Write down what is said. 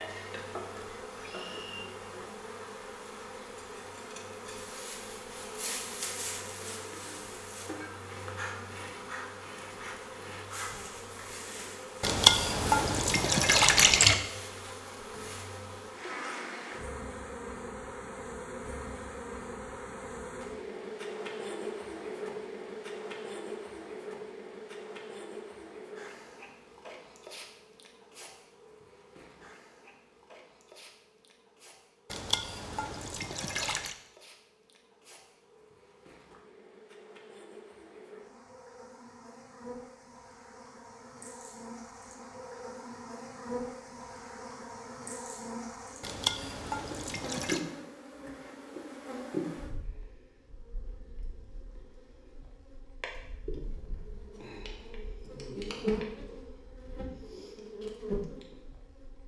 (no speech)